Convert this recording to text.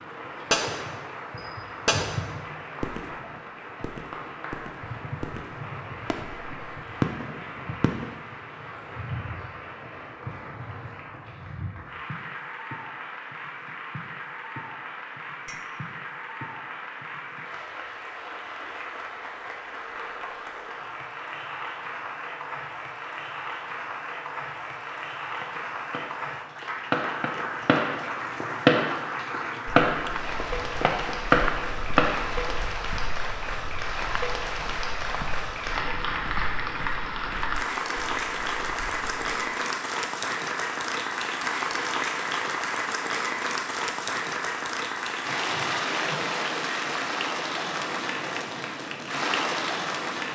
(no speech)